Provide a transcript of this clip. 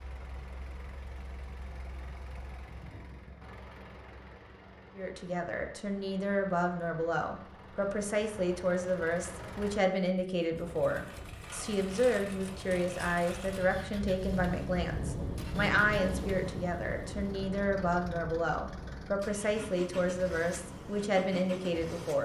Together, turned neither above nor below, but precisely towards the verse which had been indicated before. She observed with curious eyes the direction taken by my glance. My eye and spirit together, turned neither above nor below, but precisely towards the verse which had been indicated before.